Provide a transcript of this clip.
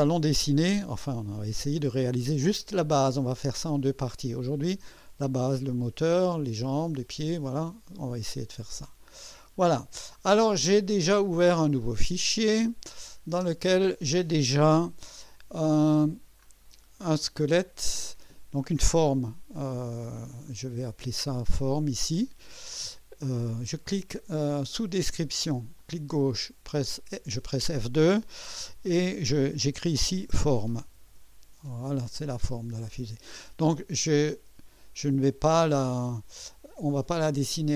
Nous allons dessiner, enfin on va essayer de réaliser juste la base, on va faire ça en 2 parties. Aujourd'hui, la base, le moteur, les jambes, les pieds, voilà, on va essayer de faire ça. Voilà, alors j'ai déjà ouvert un nouveau fichier dans lequel j'ai déjà un squelette, donc une forme, je vais appeler ça forme ici. Je clique sous description, clic gauche, je presse F2 et j'écris ici forme. Voilà, c'est la forme de la fusée. Donc je ne vais pas on va pas la dessiner